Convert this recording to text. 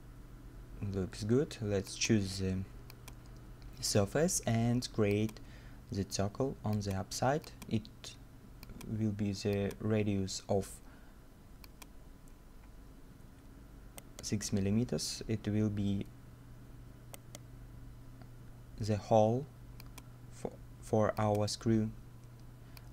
Looks good. Let's choose the surface and create the circle on the upside. It will be the radius of 6 millimeters. It will be the hole for our screw.